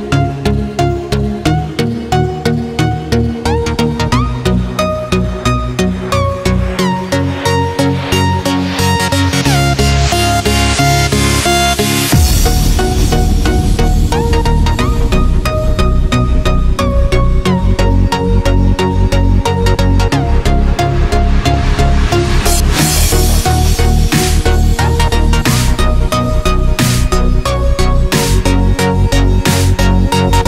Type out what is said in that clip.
(no speech)